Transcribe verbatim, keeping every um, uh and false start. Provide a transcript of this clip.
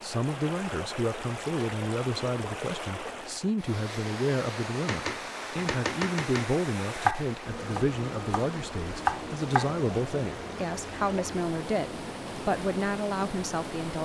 Some of the writers who have come forward on the other side of the question seem to have been aware of the dilemma, and have even been bold enough to hint at the division of the larger states as a desirable thing. Yes, how Miss Milner did, but would not allow himself the indulgence